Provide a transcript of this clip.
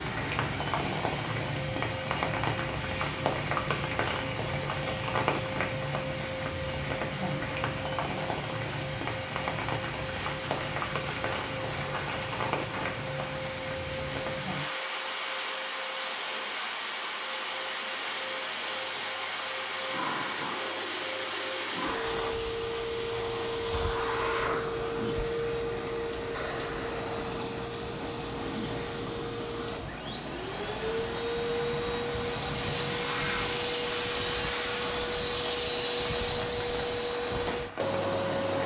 (no speech)